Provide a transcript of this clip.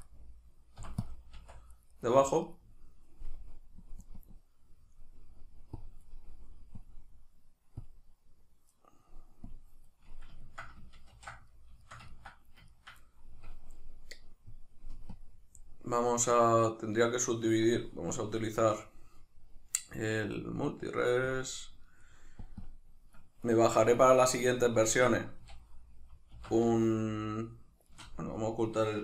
Debajo tendría que subdividir, vamos a utilizar el multires. Me bajaré para las siguientes versiones vamos a ocultar